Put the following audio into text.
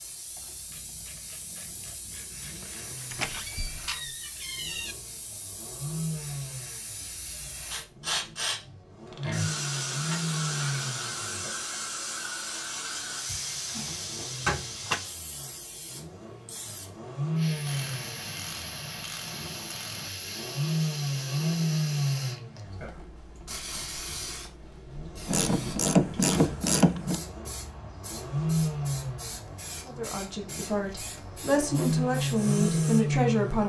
Object depart, less an intellectual need than a treasure upon